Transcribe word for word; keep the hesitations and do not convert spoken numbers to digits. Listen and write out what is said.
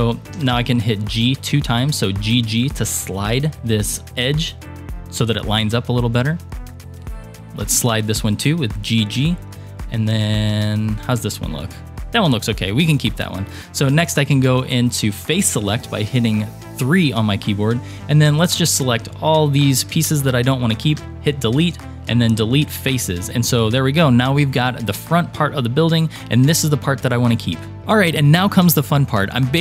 So now I can hit G two times, so G G to slide this edge so that it lines up a little better. Let's slide this one too with G G. And then how's this one look? That one looks okay, we can keep that one. So next I can go into face select by hitting three on my keyboard. And then let's just select all these pieces that I don't want to keep, hit delete, and then delete faces. And so there we go. Now we've got the front part of the building, and this is the part that I want to keep. All right, and now comes the fun part. I'm